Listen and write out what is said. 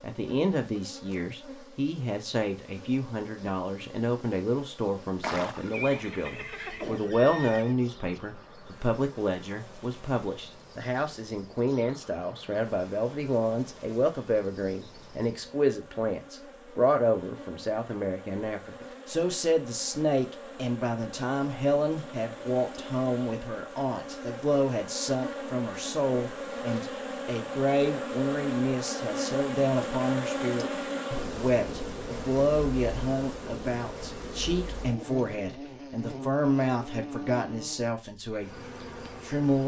At the end of these years he had saved a few $100 and opened a little store for himself in the Ledger Building, where the well known newspaper, the Public Ledger, was published. The house is in Queen Anne style, surrounded by velvety lawns, a wealth of evergreen and exquisite plants brought over from South America and Africa. So said the snake, and by the time Helen had walked home with her aunt, the glow had sunk from her soul, and a gray, wintry mist had settled down upon her spirit. Wept. The glow yet hung about cheek and forehead, and the firm mouth had forgotten itself into a tremulous